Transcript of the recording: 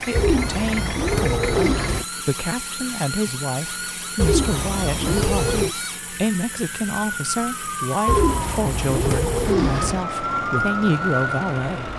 It contained the captain and his wife, Mr. Wyatt Parker, a Mexican officer, wife, 4 children, and myself, with a Negro valet.